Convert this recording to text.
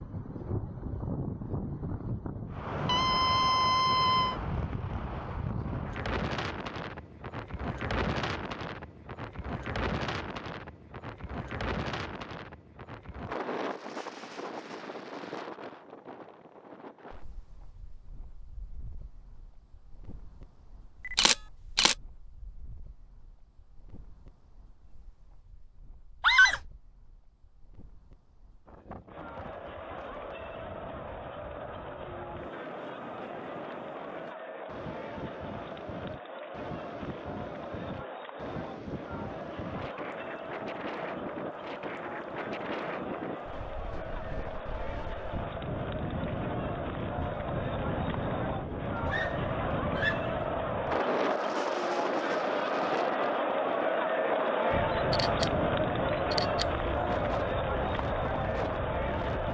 (no speech)